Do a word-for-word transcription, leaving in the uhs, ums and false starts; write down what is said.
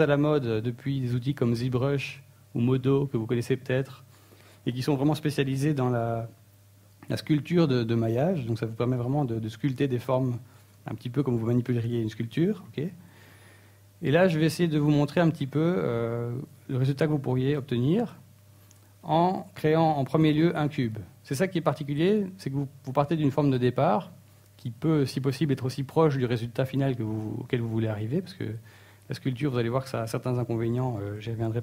à la mode depuis des outils comme ZBrush ou Modo, que vous connaissez peut-être, et qui sont vraiment spécialisés dans la, la sculpture de, de maillage. Donc ça vous permet vraiment de, de sculpter des formes un petit peu comme vous manipuleriez une sculpture. Okay. Et là, je vais essayer de vous montrer un petit peu euh, le résultat que vous pourriez obtenir en créant en premier lieu un cube. C'est ça qui est particulier, c'est que vous, vous partez d'une forme de départ qui peut, si possible, être aussi proche du résultat final que vous, auquel vous voulez arriver, parce que la sculpture, vous allez voir que ça a certains inconvénients, euh, j'y reviendrai